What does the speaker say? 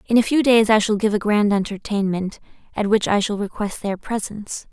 In a few days I shall give a grand entertainment, at which I shall request their presence.